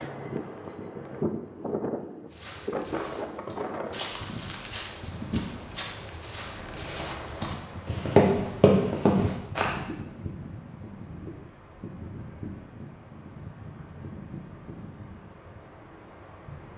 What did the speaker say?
(no speech)